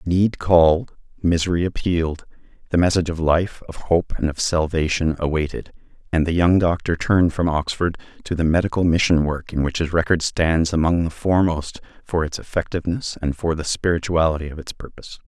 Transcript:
Need called, misery appealed, the message of life, of hope, and of salvation awaited, and the young doctor turned from Oxford to the medical mission work in which his record stands among the foremost for its effectiveness and for the spirituality of its purpose.